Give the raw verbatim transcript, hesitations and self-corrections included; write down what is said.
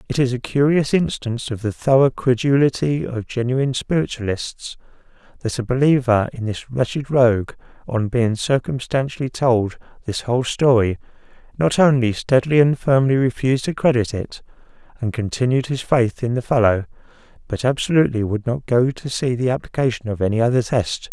It is a curious instance of the thorough credulity of genuine spiritualists that a believer in this wretched rogue, on being circumstantially told this whole story, not only steadily and firmly refused to credit it, and continued his faith in the fellow, but absolutely would not go to see the application of any other test,